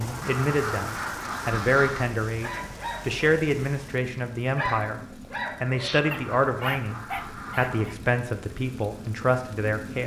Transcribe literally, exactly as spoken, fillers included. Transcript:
admitted them, at a very tender age, to share the administration of the empire, and they studied the art of reigning at the expense of the people entrusted to their care.